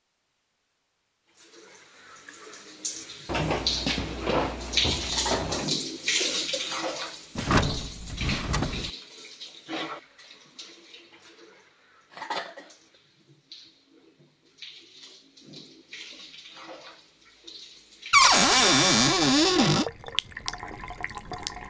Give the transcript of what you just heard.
(no speech)